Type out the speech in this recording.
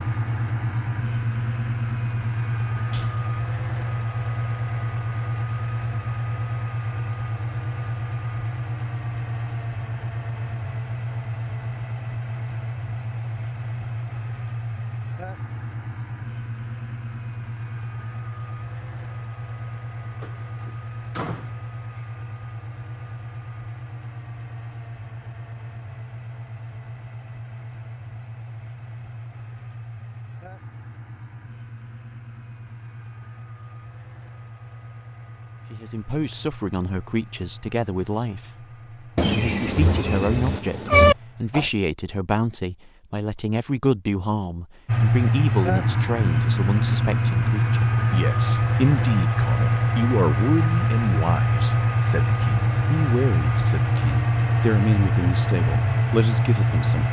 She has imposed suffering on her creatures together with life. She has defeated her own objects and vitiated her bounty by letting every good do harm and bring evil in its train to some unsuspecting creature. "Yes, indeed, Conall, you are wordy and wise," said the king. "Be wary," said the king. "There are men within the stable. Let us get at them somehow."